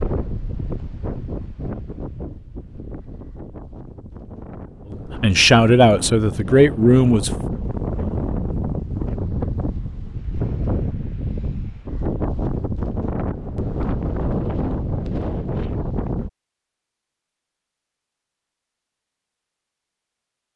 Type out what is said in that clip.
And shouted out so that the great room was